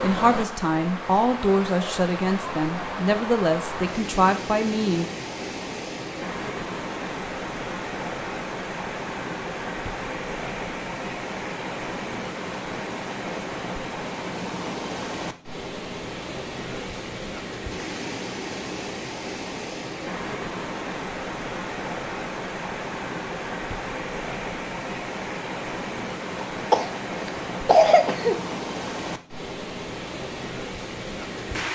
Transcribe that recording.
In harvest time all doors are shut against them. Nevertheless they contrive by means